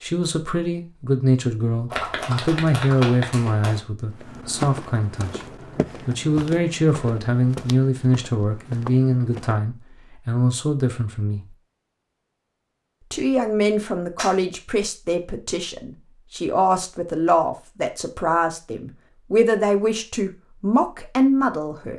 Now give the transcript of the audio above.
She was a pretty, good-natured girl, and took my hair away from my eyes with a soft, kind touch. But she was very cheerful at having nearly finished her work and being in good time, and was so different from me. 2 young men from the college pressed their petition. She asked with a laugh that surprised them whether they wished to mock and muddle her.